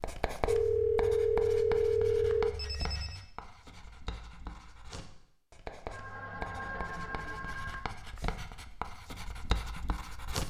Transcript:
(no speech)